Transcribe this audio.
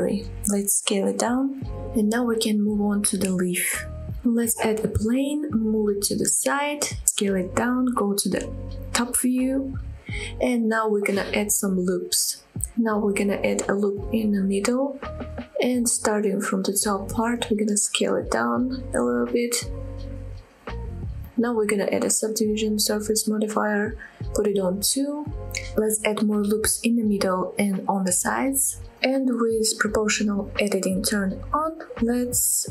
Let's scale it down. And now we can move on to the leaf. Let's add a plane, move it to the side, scale it down, go to the top view. And now we're gonna add some loops. Now we're gonna add a loop in the middle. And starting from the top part, we're gonna scale it down a little bit. Now we're gonna add a subdivision surface modifier, put it on 2. Let's add more loops in the middle and on the sides. And with proportional editing turned on, let's